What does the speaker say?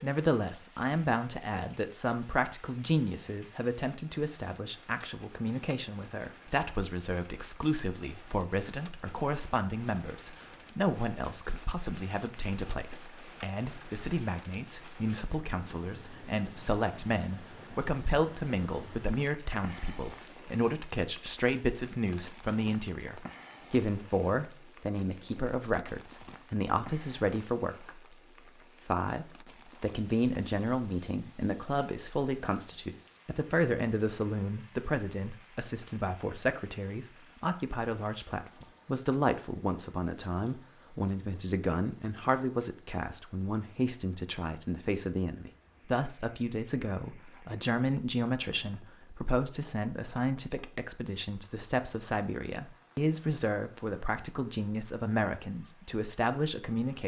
Nevertheless, I am bound to add that some practical geniuses have attempted to establish actual communication with her. That was reserved exclusively for resident or corresponding members. No one else could possibly have obtained a place, and the city magnates, municipal councilors, and select men were compelled to mingle with the mere townspeople in order to catch stray bits of news from the interior. Given 4, they name a keeper of records, and the office is ready for work. 5, they convene a general meeting, and the club is fully constituted. At the further end of the saloon, the president, assisted by 4 secretaries, occupied a large platform. It was delightful once upon a time. One invented a gun, and hardly was it cast when one hastened to try it in the face of the enemy. Thus, a few days ago, a German geometrician proposed to send a scientific expedition to the steppes of Siberia. It is reserved for the practical genius of Americans to establish a communication